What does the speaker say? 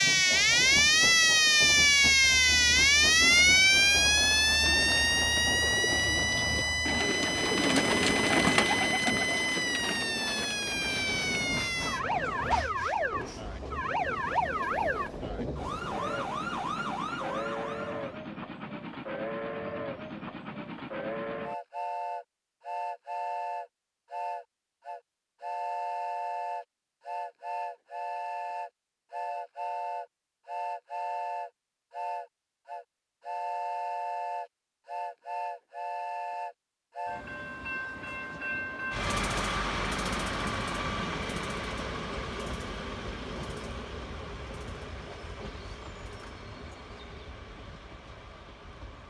(no speech)